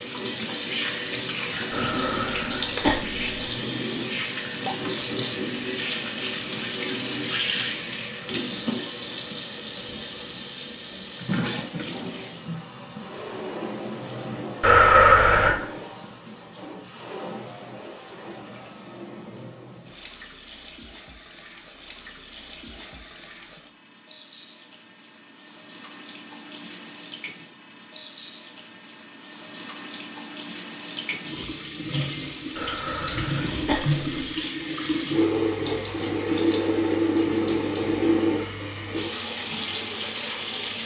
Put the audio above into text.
(no speech)